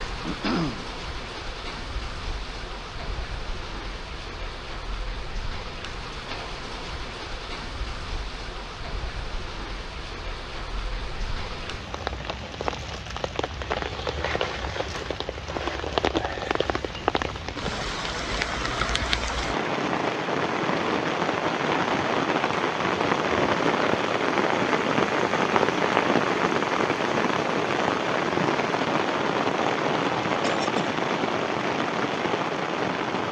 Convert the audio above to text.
(no speech)